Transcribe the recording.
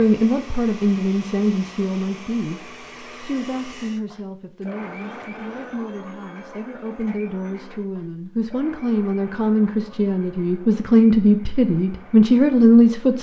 In what part of England Sandy Steele might be. She was asking herself if the nuns at the old mortared house ever opened their doors to women whose one claim on their common Christianity was the claim to be pitied. When she heard Linley's footsteps